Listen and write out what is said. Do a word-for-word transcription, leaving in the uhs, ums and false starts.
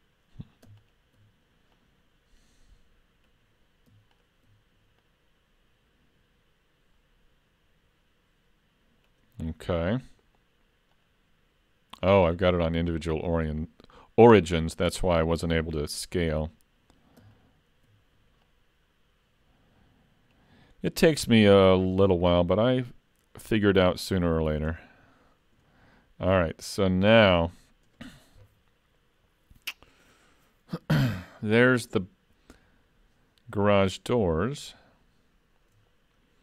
Okay. Oh, I've got it on individual orient origins. That's why I wasn't able to scale. It takes me a little while, but I figured out sooner or later. All right, so now there's the garage doors.